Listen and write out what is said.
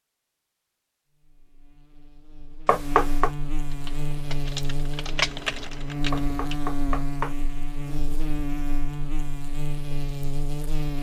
(no speech)